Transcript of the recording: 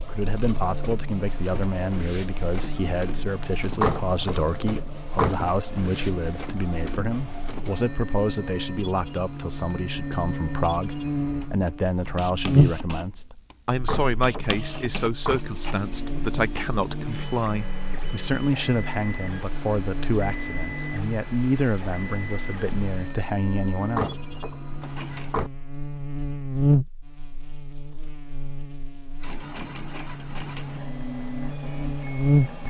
Could it have been possible to convict the other man merely because he had surreptitiously caused the door key of the house in which he lived to be made for him? Was it proposed that they should be locked up till somebody should come from Prague, and that then the trial should be recommenced? I am sorry my case is so circumstanced that I cannot comply. We certainly should have hanged him but for the 2 accidents, and yet neither of them brings us a bit nearer to hanging anyone else.